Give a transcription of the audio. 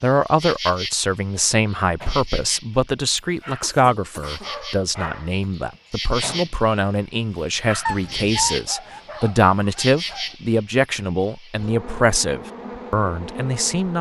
There are other arts serving the same high purpose, but the discrete lexicographer does not name them. The personal pronoun in English has 3 cases: the dominative, the objectionable, and the oppressive. Earned, and they seem not